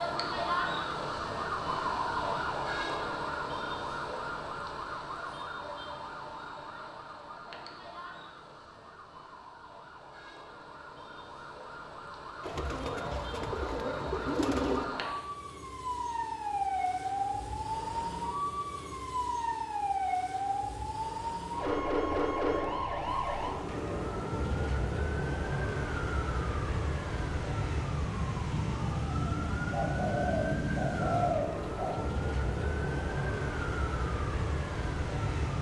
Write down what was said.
(no speech)